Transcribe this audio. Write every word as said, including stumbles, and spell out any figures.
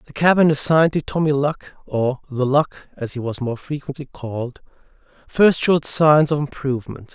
The cabin assigned to Tommy Luck, or the Luck as he was more frequently called, first showed signs of improvement.